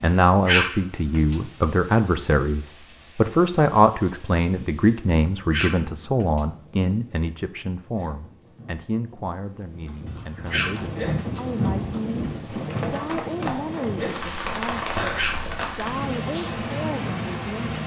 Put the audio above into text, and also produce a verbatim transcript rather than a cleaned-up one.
And now I will speak to you of their adversaries. But first I ought to explain that the Greek names were given to Solon in an Egyptian form, and he inquired their meaning and translated them. Oh, my king, die, O memory of the stars! Die, O tales of the